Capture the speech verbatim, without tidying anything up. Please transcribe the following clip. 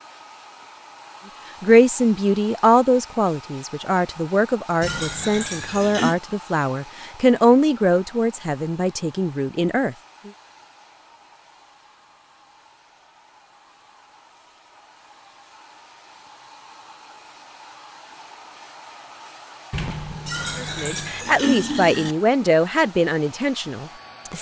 Grace and beauty, all those qualities which are to the work of art what scent and color are to the flower, can only grow towards heaven by taking root in earth. At least by innuendo, had been unintentional.